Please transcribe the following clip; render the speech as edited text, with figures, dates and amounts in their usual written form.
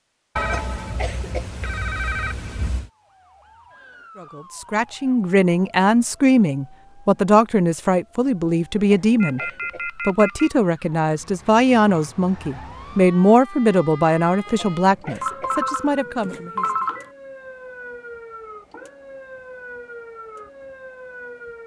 Struggled, scratching, grinning, and screaming. What the doctor in his fright fully believed to be a demon. But what Tito recognized as Vaiano's monkey, made more formidable by an artificial blackness, such as might have come from his